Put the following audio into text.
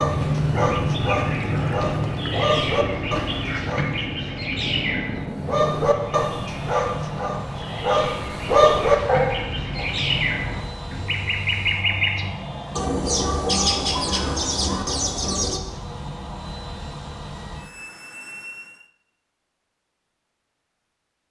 (no speech)